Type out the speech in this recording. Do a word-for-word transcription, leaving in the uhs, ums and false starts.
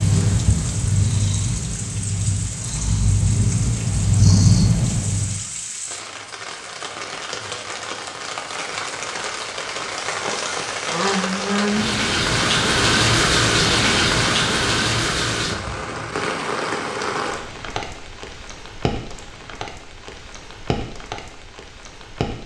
(no speech)